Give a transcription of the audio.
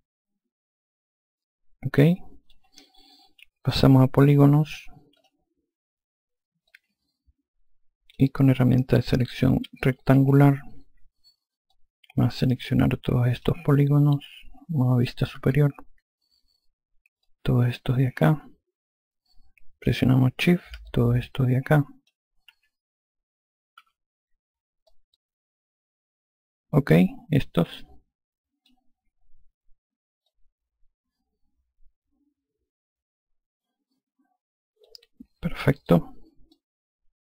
Ok, pasamos a polígonos y con herramienta de selección rectangular vamos a seleccionar todos estos polígonos. Vamos a vista superior, todos estos de acá, presionamos Shift, todo esto de acá. Ok, estos. Perfecto.